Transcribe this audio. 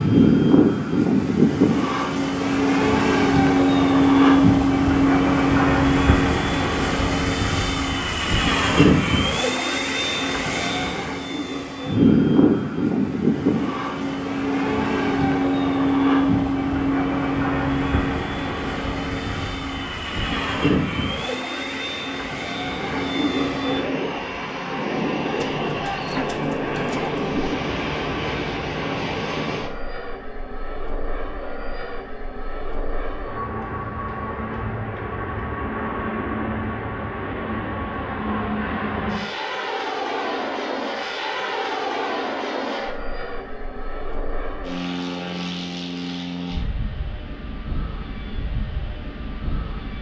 (no speech)